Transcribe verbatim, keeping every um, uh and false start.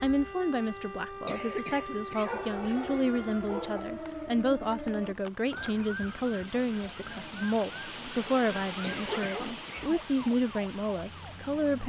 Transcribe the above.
I'm informed by Mister Blackwell that the sexes whilst young usually resemble each other, and both often undergo great changes in colour during their successive moults, before arriving at maturity. With these nudibranch molluscs colour apparently